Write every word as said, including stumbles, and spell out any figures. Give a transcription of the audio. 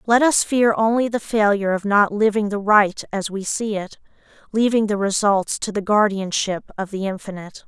Let us fear only the failure of not living the right as we see it, leaving the results to the guardianship of the infinite.